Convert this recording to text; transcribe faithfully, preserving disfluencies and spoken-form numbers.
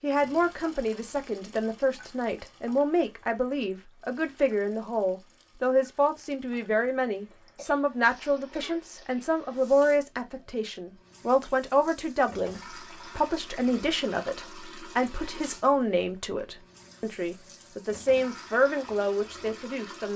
He had more company the second than the first night, and will make, I believe, a good figure in the whole, though his faults seem to be very many, some of natural deficience, and some of laborious affectation. Welt went over to Dublin, published an edition of it, and put his own name to it, with the same fervent glow which they produced on